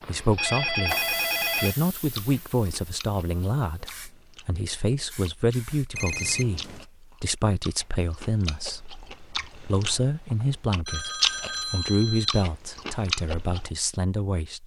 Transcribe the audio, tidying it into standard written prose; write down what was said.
He spoke softly, yet not with the weak voice of a starveling lad, and his face was very beautiful to see, despite its pale thinness. Closer in his blanket, and drew his belt tighter about his slender waist.